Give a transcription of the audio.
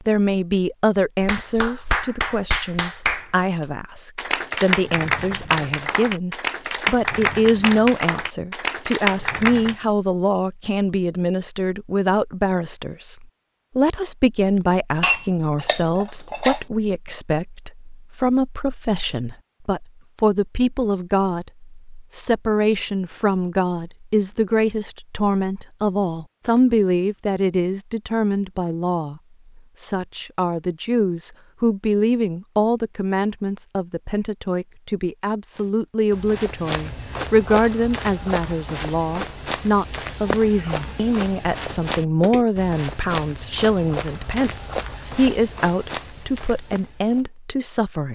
There may be other answers to the questions I have asked than the answers I have given, but it is no answer to ask me how the law can be administered without barristers. Let us begin by asking ourselves what we expect from a profession. But for the people of God, separation from God is the greatest torment of all. Some believe that it is determined by law. Such are the Jews, who, believing all the commandments of the Pentateuch to be absolutely obligatory, regard them as matters of law, not of reason. Aiming at something more than pounds, shillings, and pence, he is out to put an end to suffering.